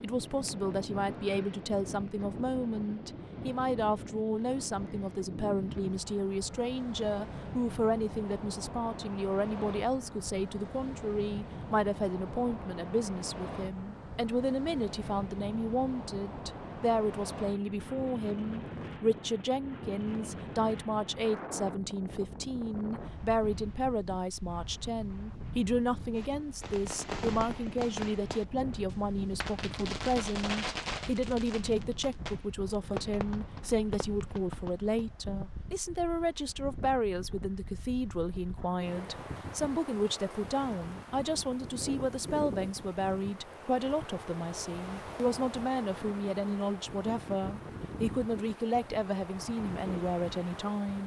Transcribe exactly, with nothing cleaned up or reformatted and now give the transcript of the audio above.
It was possible that he might be able to tell something of moment. He might, after all, know something of this apparently mysterious stranger, who, for anything that Missus Partingley or anybody else could say to the contrary, might have had an appointment at business with him. And within a minute he found the name he wanted. There it was plainly before him. Richard Jenkins, died March eighth, seventeen fifteen, buried in Paradise March tenth. He drew nothing against this, remarking casually that he had plenty of money in his pocket for the present. He did not even take the checkbook which was offered him, saying that he would call for it later. "Isn't there a register of burials within the cathedral?" he inquired. "Some book in which they're put down. I just wanted to see where the Spellbanks were buried. Quite a lot of them, I see." He was not a man of whom he had any knowledge whatever. He could not recollect ever having seen him anywhere at any time.